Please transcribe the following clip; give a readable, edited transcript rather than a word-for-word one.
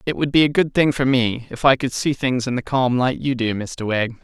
It would be a good thing for me if I could see things in the calm light you do, Mr. Wegg.